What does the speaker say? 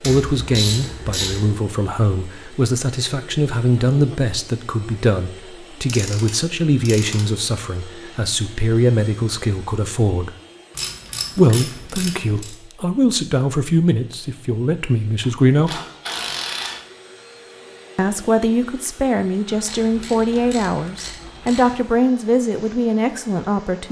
All that was gained by the removal from home was the satisfaction of having done the best that could be done, together with such alleviations of suffering as superior medical skill could afford. "Well, thank you. I will sit down for a few minutes, if you'll let me, Mrs. Greenough." Ask whether you could spare me just during 48 hours, and Dr. Brand's visit would be an excellent opportunity.